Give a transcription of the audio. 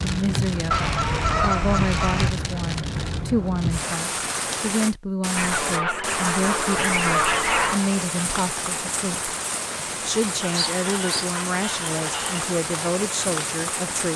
Misery of it. Although my body was warm, too warm in fact, the wind blew on my face and bare feet and legs and made it impossible to sleep. Should change every lukewarm rationalist into a devoted soldier of truth.